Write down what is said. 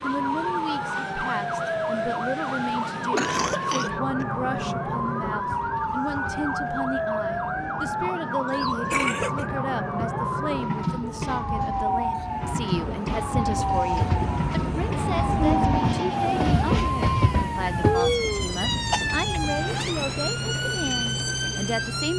And when many weeks had passed, and but little remained to do, save one brush upon the mouth, and one tint upon the eye, the spirit of the lady again flickered up as the flame within the socket of the lamp. See you, and has sent us for you. The princess does me too great an honor, replied the false Fatima. I am ready to obey her command. And at the same